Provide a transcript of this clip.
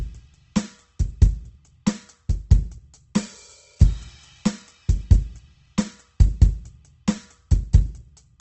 (no speech)